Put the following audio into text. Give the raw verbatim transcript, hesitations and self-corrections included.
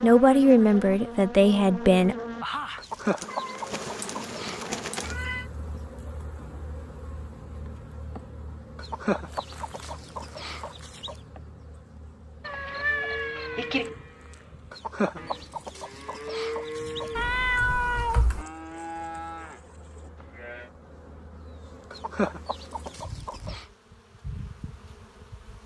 Nobody remembered that they had been